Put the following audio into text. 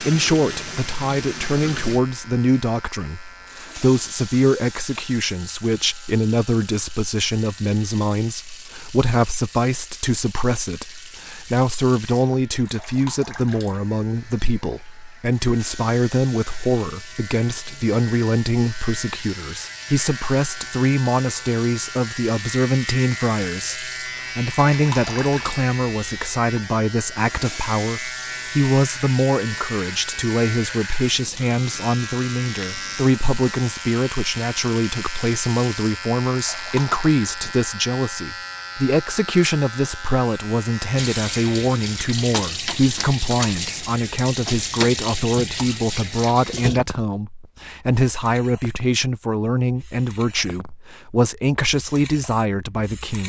In short, the tide turning towards the new doctrine. Those severe executions which, in another disposition of men's minds, would have sufficed to suppress it, now served only to diffuse it the more among the people, and to inspire them with horror against the unrelenting persecutors. He suppressed 3 monasteries of the Observantine friars, and finding that little clamor was excited by this act of power, he was the more encouraged to lay his rapacious hands on the remainder. The republican spirit which naturally took place among the reformers increased this jealousy. The execution of this prelate was intended as a warning to more, whose compliance, on account of his great authority both abroad and at home, and his high reputation for learning and virtue, was anxiously desired by the king.